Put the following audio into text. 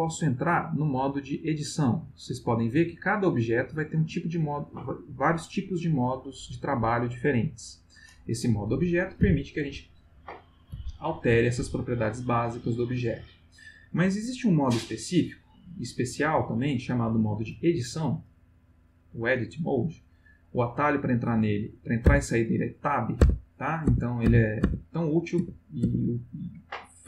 posso entrar no modo de edição. Vocês podem ver que cada objeto vai ter um tipo de modo, vários tipos de modos de trabalho diferentes. Esse modo objeto permite que a gente altere essas propriedades básicas do objeto. Mas existe um modo específico, especial também, chamado modo de edição, o Edit Mode. O atalho para entrar nele, para entrar e sair dele é Tab, tá? Então ele é tão útil e